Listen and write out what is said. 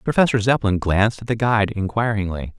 Professor Zeppelin glanced at the guide inquiringly.